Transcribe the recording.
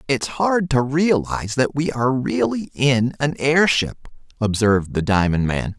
"It's hard to realize that we are really in an airship," observed the Diamond Man.